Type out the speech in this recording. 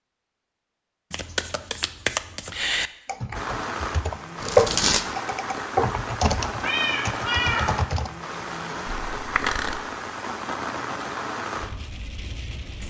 (no speech)